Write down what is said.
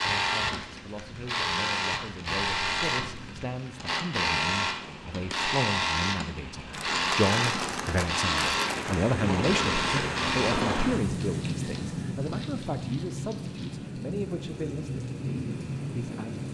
Philosophers and letters of Rhoda Pacific stands the humble name of a Florentine navigator, John Verrazano. On the other hand, the nationalists, they often appearing to deal with these things. As a matter of fact, uses substitutes, many of which have been listed in these as